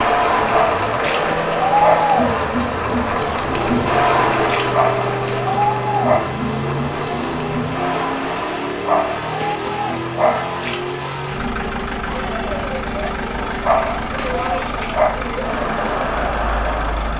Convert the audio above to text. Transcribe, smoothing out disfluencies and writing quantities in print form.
(no speech)